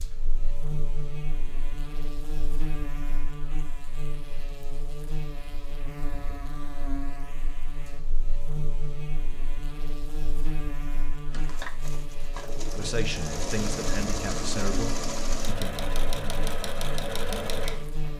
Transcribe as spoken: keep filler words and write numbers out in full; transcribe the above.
Conversation of things that handicap the cerebral.